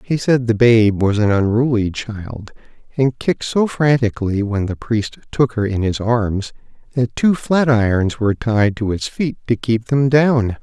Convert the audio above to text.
He said the babe was an unruly child, and kicked so frantically when the priest took her in his arms that 2 flat irons were tied to its feet to keep them down.